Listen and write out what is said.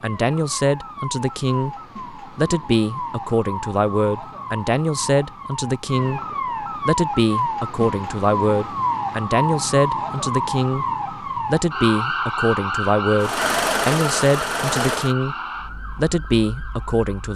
And Daniel said unto the king, Let it be according to thy word. And Daniel said unto the king, Let it be according to thy word. And Daniel said unto the king, Let it be according to thy word. Daniel said unto the king, Let it be according to